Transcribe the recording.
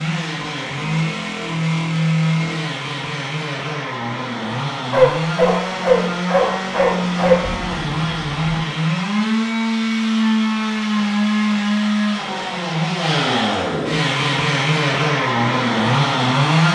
(no speech)